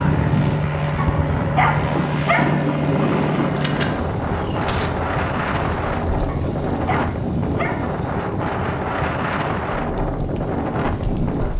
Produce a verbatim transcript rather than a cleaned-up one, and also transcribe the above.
(no speech)